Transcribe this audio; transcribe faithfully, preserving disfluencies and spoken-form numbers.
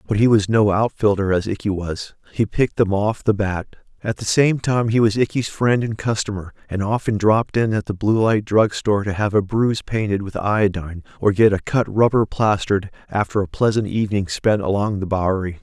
But he was no outfielder as Ickey was. He picked them off the bat. At the same time, he was Ickey's friend and customer, and often dropped in at the Blue Light drugstore to have a bruise painted with iodine or get a cut rubber plastered after a pleasant evening spent along the Bowery.